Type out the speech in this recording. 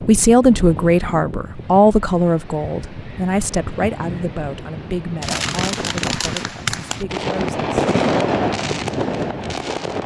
We sailed into a great harbor, all the color of gold. Then I stepped right out of the boat on a big meadow, all covered with buttercups as big as roses.